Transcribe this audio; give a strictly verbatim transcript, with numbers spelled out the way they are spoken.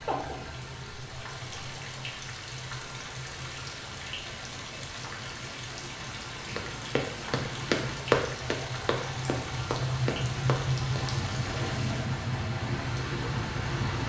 (no speech)